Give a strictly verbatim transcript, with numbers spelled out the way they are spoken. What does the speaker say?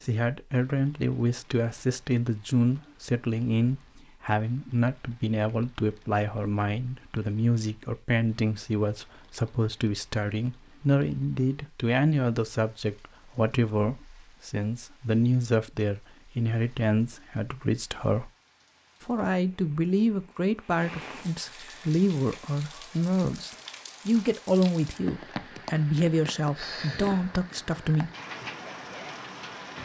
She had ardently wished to assist in the June settling-in, having not been able to apply her mind to the music or painting she was supposed to be studying, nor indeed to any other subject whatever, since the news of their inheritance had reached her. For I do believe a great part of its liver or nerves. You get along with you, and behave yourself. Don't talk stuff to me.